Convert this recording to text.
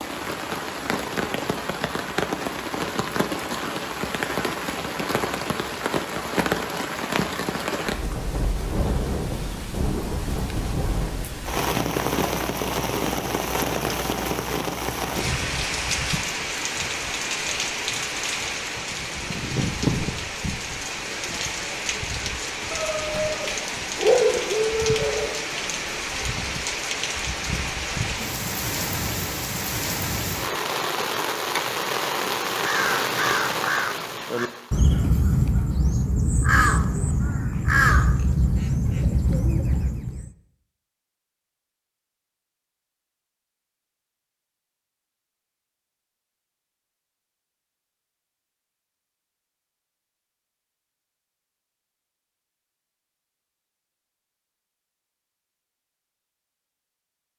(no speech)